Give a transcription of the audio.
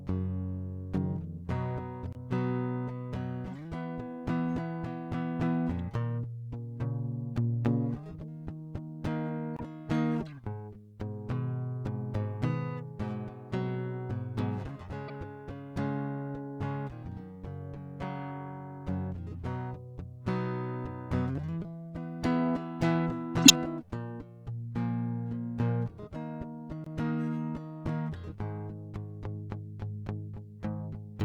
(no speech)